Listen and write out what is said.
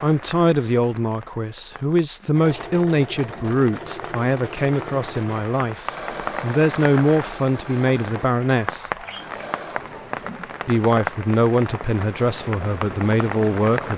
I'm tired of the old Marquis, who is the most ill-natured brute I ever came across in my life, and there's no more fun to be made of the Baroness. The wife with no one to pin her dress for her but the maid-of-all-work with